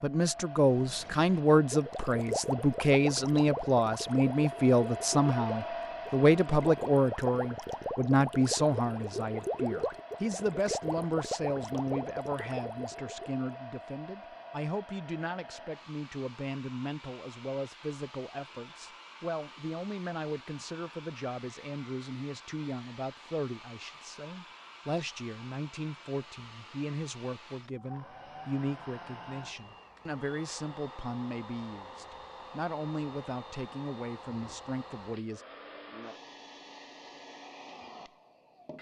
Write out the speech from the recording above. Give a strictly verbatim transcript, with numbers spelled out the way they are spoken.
But Mister Go's kind words of praise, the bouquets, and the applause made me feel that somehow the way to public oratory would not be so hard as I had feared. "He's the best lumber salesman we've ever had," Mister Skinner defended. "I hope you do not expect me to abandon mental as well as physical efforts." "Well, the only man I would consider for the job is Andrews, and he is too young, about thirty, I should say." Last year, nineteen fourteen, he and his work were given unique recognition. A very simple pun may be used, not only without taking away from the strength of what he is